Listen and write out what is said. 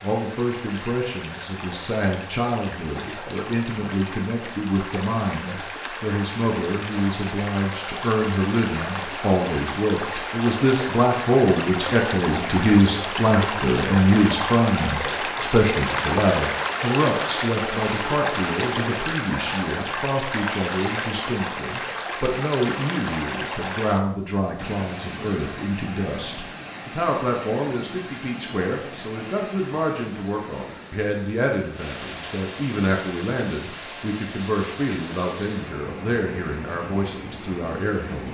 All the first impressions of his sad childhood were intimately connected with the mine, where his mother, who was obliged to earn her living, always worked. It was this black hole which echoed to his laughter and his crying, especially to the latter. The ruts left by the cartwheels of the previous year crossed each other distinctly, but no new wheels had ground the dry clods of earth into dust. The tower platform is 50 feet square, so we've got good margin to work on. We had the added advantage that even after we landed, we could converse freely without danger of their hearing our voices through our air helmets.